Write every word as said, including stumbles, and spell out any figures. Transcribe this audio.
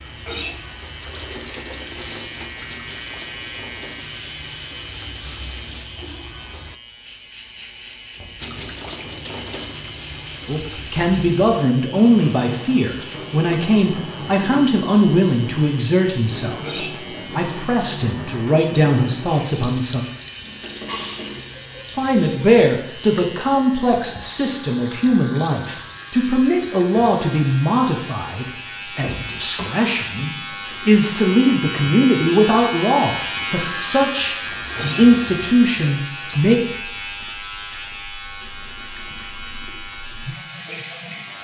Can be governed only by fear. When I came, I found him unwilling to exert himself. I pressed him to write down his thoughts upon some climate bare to the complex system of human life. To permit a law to be modified at discretion is to leave the community without law. Such an institution may